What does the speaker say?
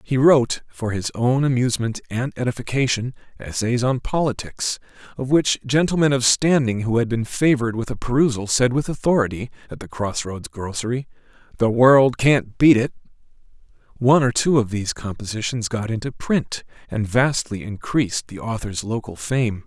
He wrote, for his own amusement and edification, essays on politics, of which gentlemen of standing who had been favored with a perusal said with authority at the Crossroads grocery, "The world can't beat it." One or two of these compositions got into print and vastly increased the author's local fame.